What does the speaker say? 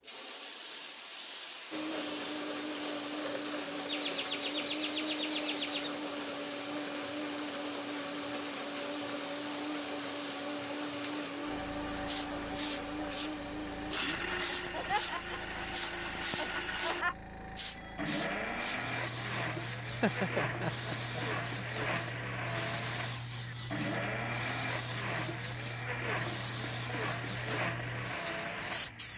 (no speech)